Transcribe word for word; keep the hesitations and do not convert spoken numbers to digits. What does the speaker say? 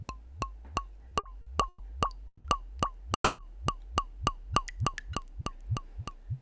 (no speech)